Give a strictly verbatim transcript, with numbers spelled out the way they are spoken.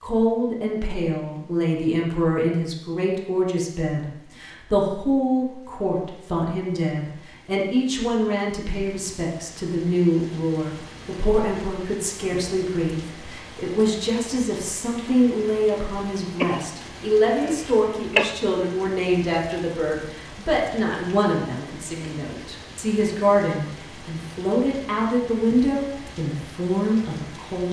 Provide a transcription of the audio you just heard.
Cold and pale lay the emperor in his great gorgeous bed. The whole court thought him dead, and each one ran to pay respects to the new ruler. The poor emperor could scarcely breathe. It was just as if something lay upon his breast. Eleven storekeepers' children were named after the bird, but not one of them could sing a note. See his garden, and floated out at the window in the form of a cold